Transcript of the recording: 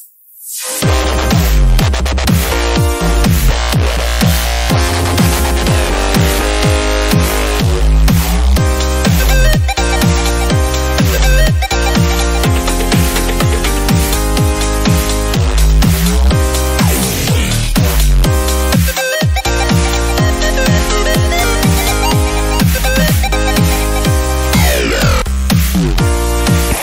(no speech)